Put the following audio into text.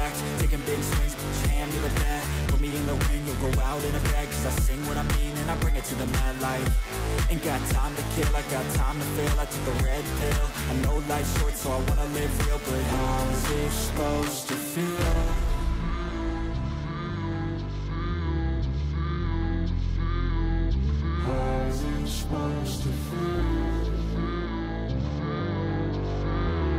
taking big swings, put your hand to the bat. Put me in the ring, you'll go out in a bag. Cause I sing what I mean and I bring it to the mad light. Ain't got time to kill, I got time to feel. I took the red pill, I know life's short so I wanna live real. But how's it supposed to feel? How's it supposed to feel?